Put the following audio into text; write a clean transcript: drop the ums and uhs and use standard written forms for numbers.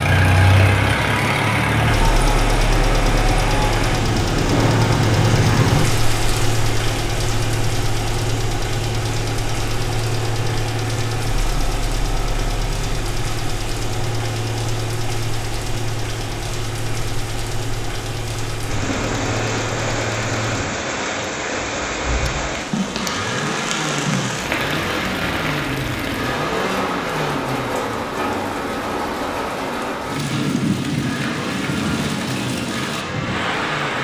(no speech)